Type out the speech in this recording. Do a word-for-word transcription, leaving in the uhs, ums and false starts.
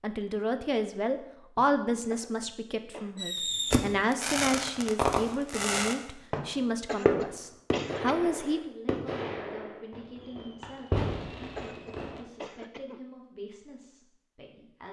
Until Dorothea is well, all business must be kept from her, and as soon as she is able to be moved, she must come to us. How is he to live on without vindicating himself? He suspected him of baseness.